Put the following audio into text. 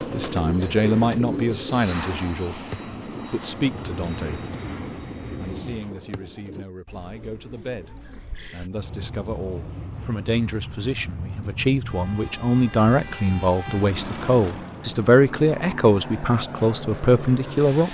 This time the jailer might not be as silent as usual, but speak to Dante, and seeing that he received no reply, go to the bed, and thus discover all. From a dangerous position we have achieved one which only directly involved the waste of coal. Just a very clear echo as we passed close to a perpendicular rock